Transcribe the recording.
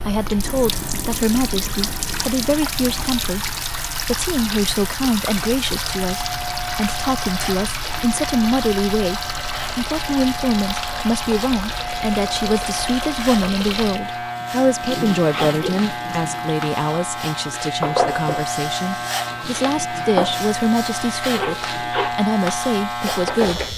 I had been told that Her Majesty had a very fierce temper, but seeing her so kind and gracious to us, and talking to us in such a motherly way, I thought my informant must be wrong, and that she was the sweetest woman in the world. "How is Popenjoy, Brotherton?" asked Lady Alice, anxious to change the conversation. This last dish was Her Majesty's favorite, and I must say it was good.